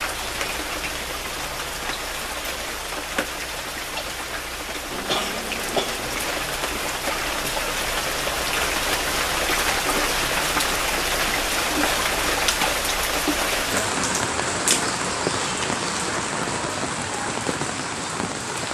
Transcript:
(no speech)